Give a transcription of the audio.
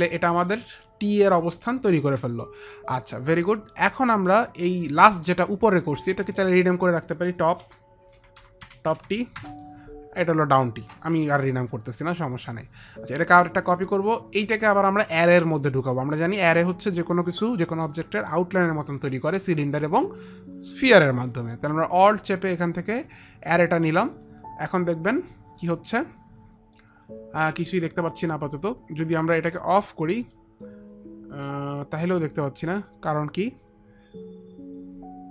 এটা আমাদের টি এর অবস্থান তৈরি করে ফেললো। আচ্ছা, ভেরি গুড। এখন আমরা এই লাস্ট যেটা উপরে করছি এটাকে চাইলে রিনেম করে রাখতে পারি টপ টি, এটা হলো ডাউন টি। আমি আর রিনেম করতেছি না, সমস্যা নেই। আচ্ছা, এটাকে আর একটা কপি করবো, এইটাকে আবার আমরা অ্যারের মধ্যে ঢুকাবো। আমরা জানি অ্যারে হচ্ছে যে কোনো কিছু যে কোনো অবজেক্টের আউটলাইনের মতন তৈরি করে সিলিন্ডার এবং স্ফিয়ারের মাধ্যমে। তাহলে আমরা অল্ট চেপে এখান থেকে অ্যারেটা নিলাম। এখন দেখবেন কি হচ্ছে, কিছুই দেখতে পাচ্ছি না আপাতত। যদি আমরা এটাকে অফ করি তাহলেও দেখতে পাচ্ছি না, কারণ কি